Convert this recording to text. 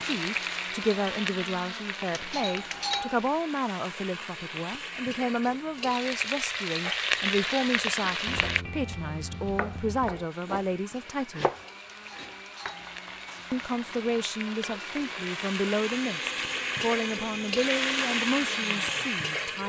to give our individuality fair play, took up all manner of philanthropic work, and became a member of various rescuing and reforming societies patronized or presided over by ladies of title. Conflagration lit up faintly from below the mist, falling upon the billowy and motionless sea of tide.